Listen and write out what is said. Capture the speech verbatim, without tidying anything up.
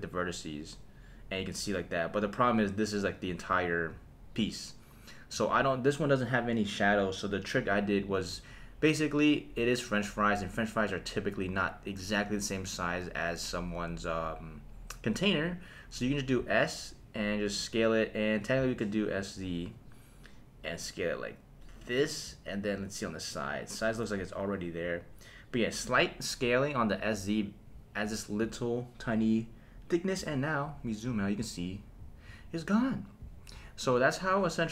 the vertices, and you can see like that. But the problem is this is like the entire piece. So I don't, this one doesn't have any shadows. So the trick I did was basically, it is French fries, and French fries are typically not exactly the same size as someone's um, container. So you can just do S and just scale it, and technically we could do S Z and scale it like this, and then let's see on the side. Size looks like it's already there. But yeah, slight scaling on the S Z adds this little tiny thickness, and now we zoom out, you can see it's gone. So that's how essentially